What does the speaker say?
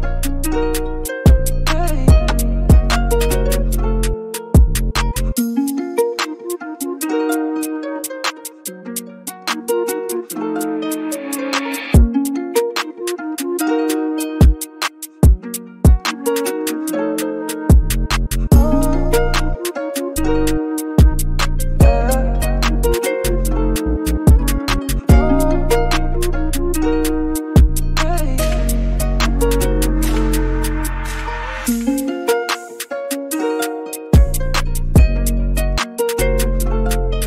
(no speech)